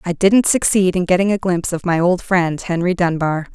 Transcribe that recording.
I didn't succeed in getting a glimpse of my old friend Henry Dunbar.